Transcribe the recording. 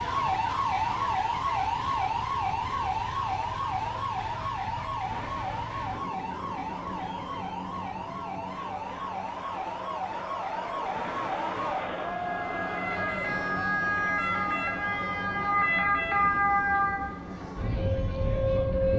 (no speech)